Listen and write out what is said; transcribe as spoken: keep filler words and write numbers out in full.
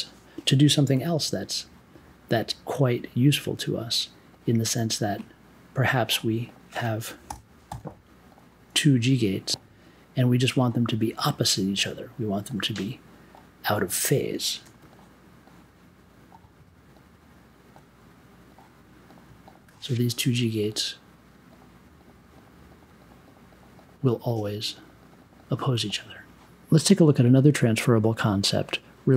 to do something else that's that's quite useful to us, in the sense that perhaps we have two G gates and we just want them to be opposite each other. We want them to be out of phase. So these two G gates will always oppose each other. Let's take a look at another transferable concept